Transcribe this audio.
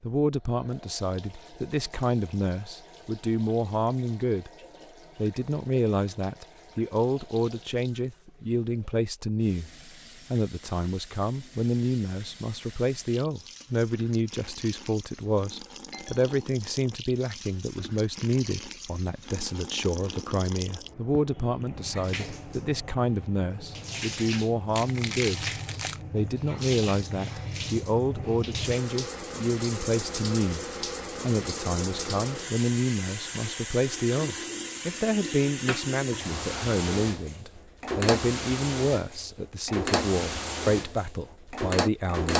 The War Department decided that this kind of nurse would do more harm than good. They did not realize that the old order changeth, yielding place to new, and that the time was come when the new nurse must replace the old. Nobody knew just whose fault it was, but everything seemed to be lacking that was most needed on that desolate shore of the Crimea. The War Department decided that this kind of nurse would do more harm than good. They did not realize that the old order changeth, yielding place to new, and that the time was come when the new nurse must replace the old. If there had been mismanagement at home in England, there had been even worse at the seat of war, great battle by the Alma.